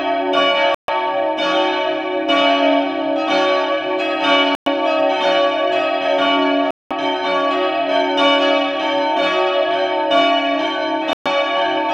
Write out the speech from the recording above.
(no speech)